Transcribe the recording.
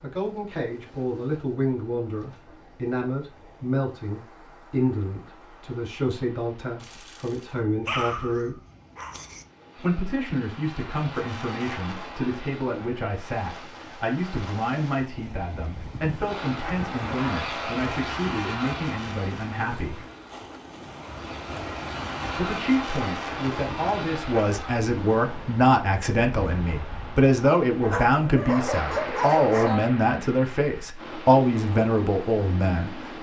A golden cage bore the little winged wanderer, enamoured, melting, indolent, to the Chaussée d'Antin from its home in far Peru. When petitioners used to come for information to the table at which I sat, I used to grind my teeth at them, and felt intense enjoyment when I succeeded in making anybody unhappy. But the chief point was that all this was, as it were, not accidental in me, but as though it were bound to be so. All old men that to their face, always venerable old men,